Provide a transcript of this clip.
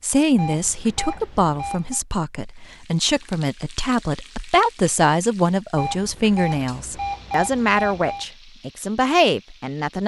Saying this, he took a bottle from his pocket and shook from it a tablet about the size of one of Ojo's fingernails. Doesn't matter which. Makes 'em behave, and nothing